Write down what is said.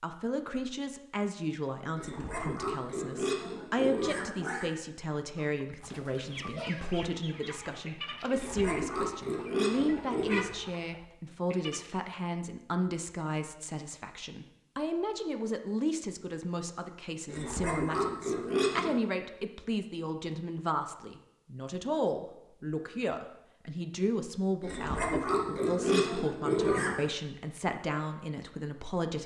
Our fellow creatures, as usual, I answered with prompt callousness. I object to these base utilitarian considerations being imported into the discussion of a serious question. He leaned back in his chair and folded his fat hands in undisguised satisfaction. I imagine it was at least as good as most other cases in similar matters. At any rate, it pleased the old gentleman vastly. Not at all. Look here. And he drew a small book out of Wilson's portmanteau and sat down in it with an apologetic